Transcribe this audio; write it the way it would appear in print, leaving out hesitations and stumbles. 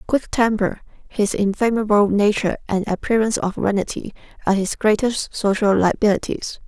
Quick temper, his inflammable nature, and appearance of vanity are his greatest social liabilities.